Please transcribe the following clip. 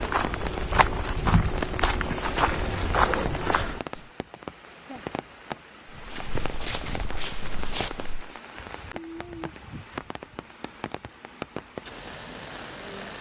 (no speech)